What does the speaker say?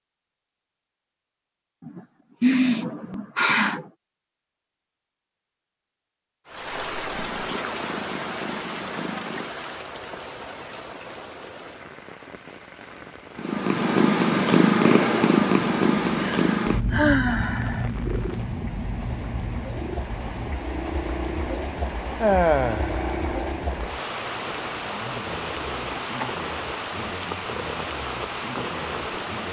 (no speech)